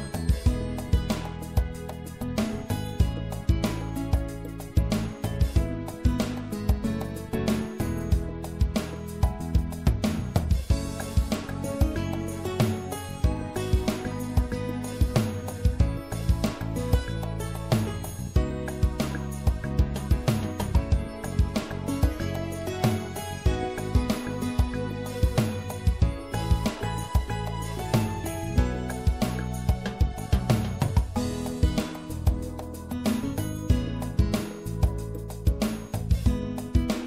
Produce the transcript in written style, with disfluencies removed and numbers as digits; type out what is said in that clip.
(no speech)